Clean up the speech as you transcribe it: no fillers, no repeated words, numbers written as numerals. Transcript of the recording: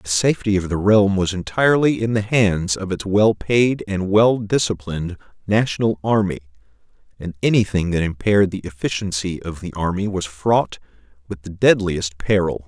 The safety of the realm was entirely in the hands of its well-paid and well-disciplined national army, and anything that impaired the efficiency of the army was fraught with the deadliest peril.